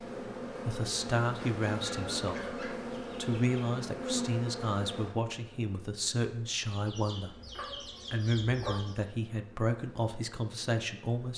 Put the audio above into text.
With a start he roused himself, to realise that Christina's eyes were watching him with a certain shy wonder, and remembering that he had broken off his conversation almost